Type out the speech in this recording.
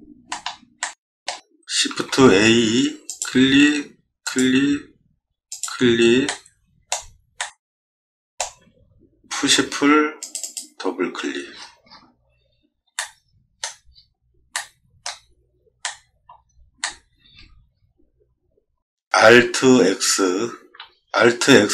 Shift A 클릭 푸시풀 더블 클릭. Alt X